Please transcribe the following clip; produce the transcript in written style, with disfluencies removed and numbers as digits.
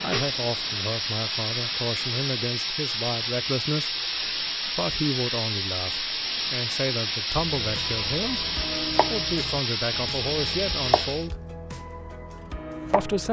I have often heard my father caution him against his wild recklessness, but he would only laugh and say that the tumble that killed him would be from the back of a horse yet unfoaled. After